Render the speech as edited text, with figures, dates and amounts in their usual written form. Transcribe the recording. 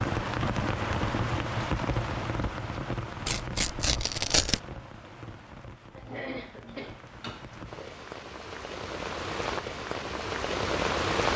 (no speech)